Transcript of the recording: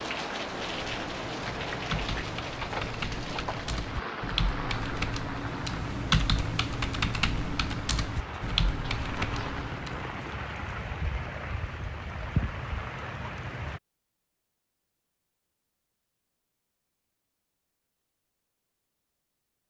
(no speech)